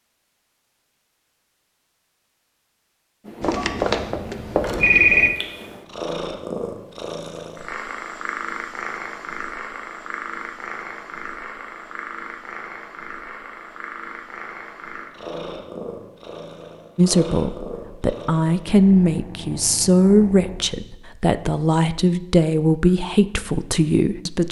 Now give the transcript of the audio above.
Miserable, but I can make you so wretched that the light of day will be hateful to you.